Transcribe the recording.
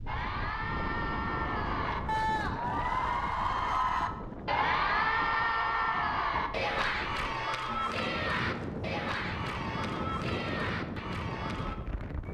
(no speech)